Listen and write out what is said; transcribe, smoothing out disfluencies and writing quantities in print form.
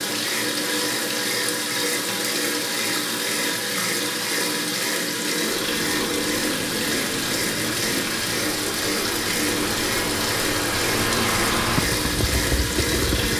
(no speech)